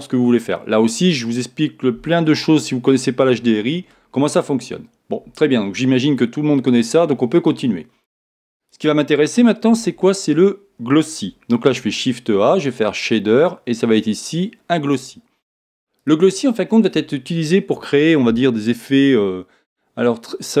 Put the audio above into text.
ce que vous voulez faire. Là aussi, je vous explique plein de choses si vous ne connaissez pas l'HDRI, comment ça fonctionne. Bon, très bien, donc j'imagine que tout le monde connaît ça, donc on peut continuer. Ce qui va m'intéresser maintenant, c'est quoi? C'est le glossy. Donc là, je fais Shift A, je vais faire Shader, et ça va être ici un glossy. Le glossy, en fin de compte, va être utilisé pour créer, on va dire, des effets... alors,